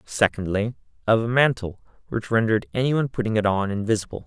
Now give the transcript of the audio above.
Secondly, of a mantle, which rendered anyone putting it on invisible.